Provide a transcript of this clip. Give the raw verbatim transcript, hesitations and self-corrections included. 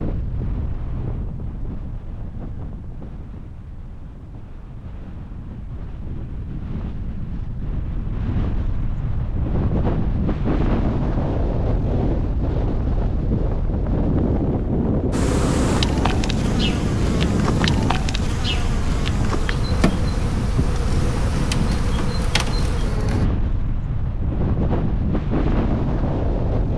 (no speech)